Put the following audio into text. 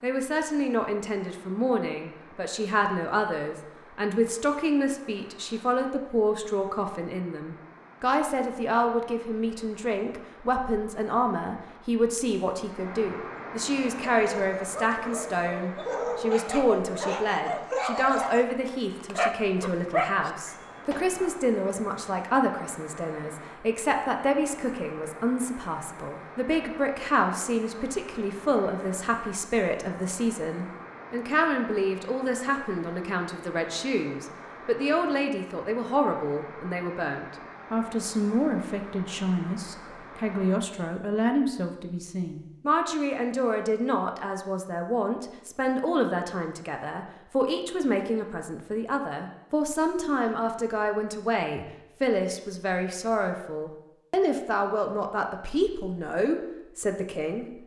They were certainly not intended for mourning, but she had no others, and with stockingless feet she followed the poor straw coffin in them. Guy said if the Earl would give him meat and drink, weapons and armour, he would see what he could do. The shoes carried her over stack and stone. She was torn till she bled. She danced over the heath till she came to a little house. The Christmas dinner was much like other Christmas dinners, except that Debbie's cooking was unsurpassable. The big brick house seemed particularly full of this happy spirit of the season, and Karen believed all this happened on account of the red shoes, but the old lady thought they were horrible and they were burnt. After some more affected shyness, Cagliostro allowed himself to be seen. Marjorie and Dora did not, as was their wont, spend all of their time together, for each was making a present for the other. For some time after Guy went away, Phyllis was very sorrowful. "And if thou wilt not that the people know," said the king,